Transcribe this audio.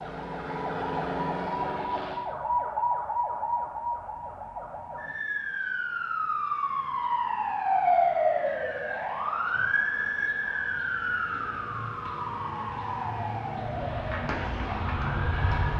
(no speech)